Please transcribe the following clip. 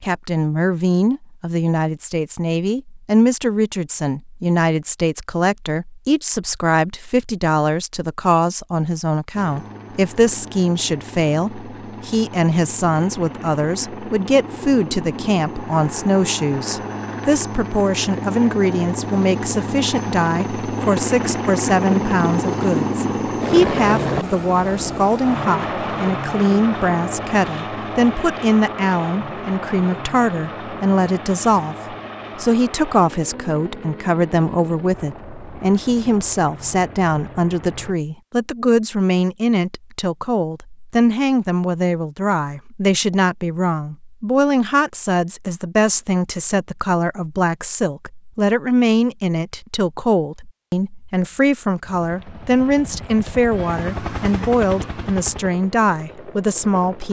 Captain Mervine of the United States Navy, and Mr. Richardson, United States Collector, each subscribed $50 to the cause on his own account. If this scheme should fail, he and his sons, with others, would get food to the camp on snowshoes. This proportion of ingredients will make sufficient dye for 6 or 7 pounds of goods. Heat half of the water scalding hot in a clean brass kettle. Then put in the alum and cream of tartar and let it dissolve. So he took off his coat and covered them over with it, and he himself sat down under the tree. Let the goods remain in it till cold, then hang them where they will dry. They should not be wrung. Boiling hot suds is the best thing to set the color of black silk. Let it remain in it till cold and free from color, then rinsed in fair water and boiled in the strained dye with a small piece